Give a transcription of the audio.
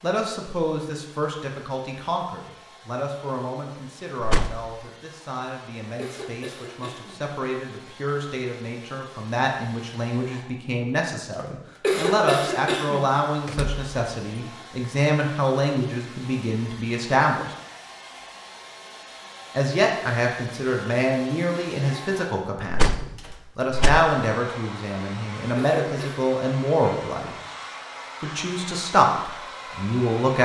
Let us suppose this first difficulty conquered. Let us for a moment consider ourselves at this side of the immense space which must have separated the pure state of nature from that in which languages became necessary, and let us, after allowing such necessity, examine how languages could begin to be established. As yet I have considered man merely in his physical capacity. Let us now endeavor to examine him in a metaphysical and moral light. But choose to stop, and you will look